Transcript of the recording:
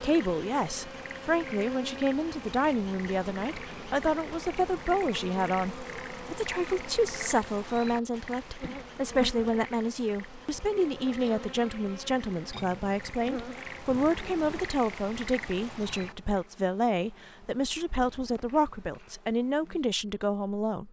Cable, yes. Frankly, when she came into the dining room the other night, I thought it was a feather boa she had on. It's a trifle too subtle for a man's intellect, especially when that man is you. We're spending the evening at the Gentlemen's Club, I explained, when word came over the telephone to Digby, Mr. de Pelt's valet, that Mr. de Pelt was at the Rockerbilts, and in no condition to go home alone.